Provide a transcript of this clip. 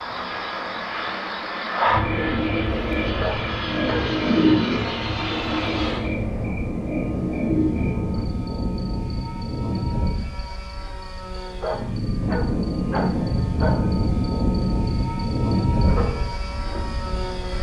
(no speech)